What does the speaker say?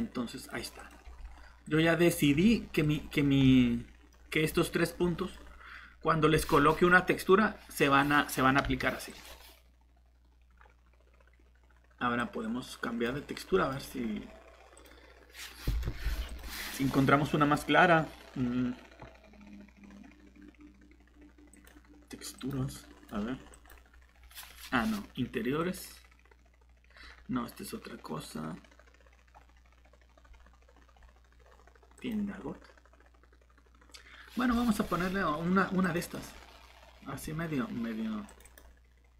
Entonces ahí está. Yo ya decidí que estos 3 puntos, cuando les coloque una textura, se van a aplicar así. Ahora podemos cambiar de textura, a ver si encontramos una más clara. Texturas, a ver. Ah, no, interiores. No, esta es otra cosa. Tienda GOT. Bueno, vamos a ponerle una de estas. Así medio